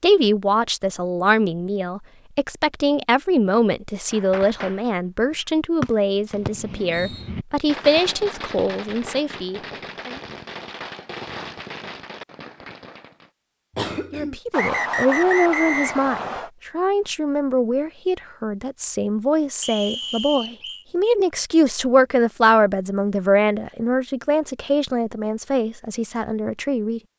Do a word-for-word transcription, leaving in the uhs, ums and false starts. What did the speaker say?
Davy watched this alarming meal, expecting every moment to see the little man burst into a blaze and disappear, but he finished his coals in safety. He repeated it over and over in his mind, trying to remember where he had heard that same voice say, "the boy." He made an excuse to work in the flower beds among the veranda in order to glance occasionally at the man's face as he sat under a tree reading.